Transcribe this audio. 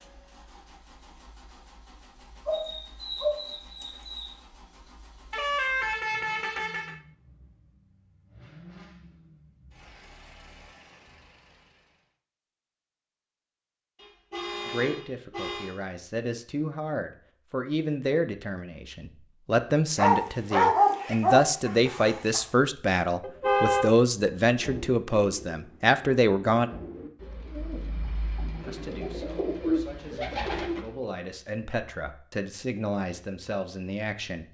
Great difficulty arise that is too hard for even their determination. Let them send it to thee. And thus did they fight this first battle with those that ventured to oppose them. After they were gone, just to do so, were such as Hippolytus and Petra to signalize themselves in the action.